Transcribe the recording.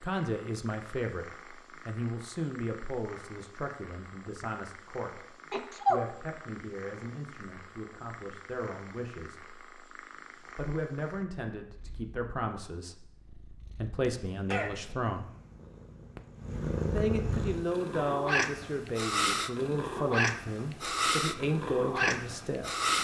Kanda is my favorite, and he will soon be opposed to this truculent and dishonest court, who have kept me here as an instrument to accomplish their own wishes, but who have never intended to keep their promises and place me on the English throne. Playing it pretty low down as if you're a baby. It's a little funny thing, but he ain't going to understand.